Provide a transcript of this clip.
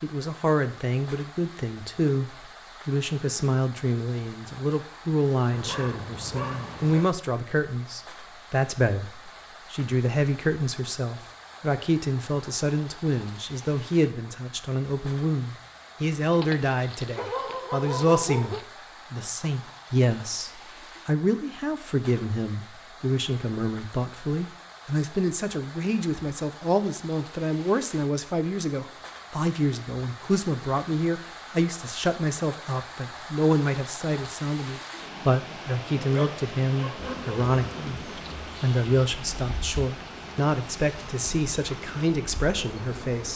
It was a horrid thing, but a good thing, too. Grushenka smiled dreamily, and a little cruel line showed in her smile. "And we must draw the curtains." "That's better." She drew the heavy curtains herself. Rakitin felt a sudden twinge, as though he had been touched on an open wound. "His elder died today, Father Zosim, the saint." "Yes, I really have forgiven him," Grushenka murmured thoughtfully. "And I've been in such a rage with myself all this month that I'm worse than I was 5 years ago. 5 years ago, when Kuzma brought me here, I used to shut myself up that no one might have sight or sound of me." But Rakitin looked at him ironically, and Alyosha stopped short, not expecting to see such a kind expression in her face.